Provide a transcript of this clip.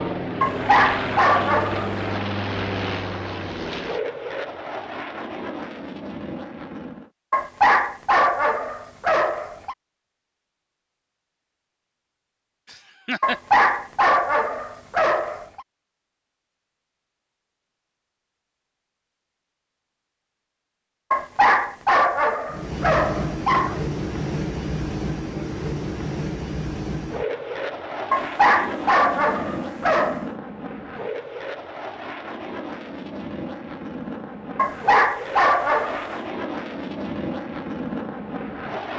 (no speech)